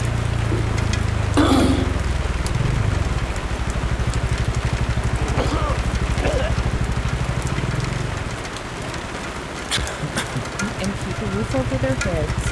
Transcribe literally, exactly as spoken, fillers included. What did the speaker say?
And keep a roof over their heads.